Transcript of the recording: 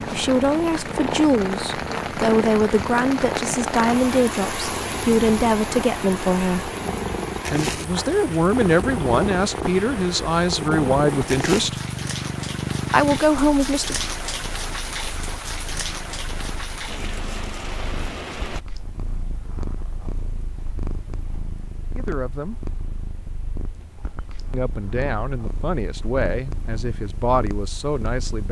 She would only ask for jewels, though they were the Grand Duchess's diamond eardrops. He would endeavour to get them for her. And was there a worm in every one? Asked Peter, his eyes very wide with interest. I will go home with Mr. Either of them. Up and down in the funniest way, as if his body was so nicely